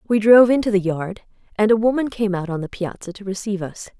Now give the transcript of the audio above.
We drove into the yard, and a woman came out on the piazza to receive us.